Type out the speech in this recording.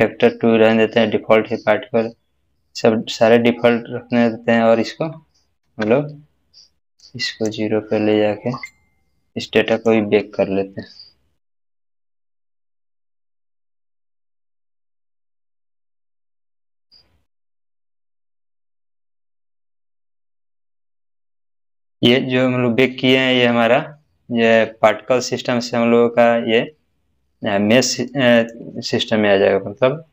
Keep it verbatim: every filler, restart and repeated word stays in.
Factor to रहने देते हैं, डिफ़ॉल्ट है पार्टिकल, सब सारे डिफ़ॉल्ट रखने देते हैं और इसको मतलब इसको जीरो पे ले जाके इस डेटा को भी बैक कर लेते हैं। ये जो हम लोग बैक किए हैं ये हमारा ये पार्टिकल सिस्टम से हम लोगों का ये मेश सिस्टम में आ जाएगा, मतलब